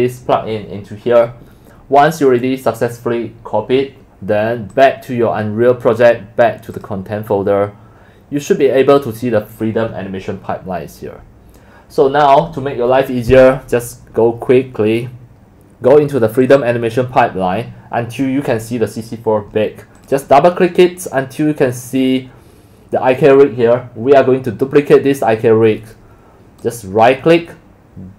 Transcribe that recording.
this plugin into here. Once you already successfully copied, then back to your Unreal project, back to the content folder, you should be able to see the Freedom animation pipelines here. So now, to make your life easier, just go into the Freedom animation pipeline until you can see the CC4 bake. Just double click it until you can see the IK rig here. We are going to duplicate this IK rig. Just right click,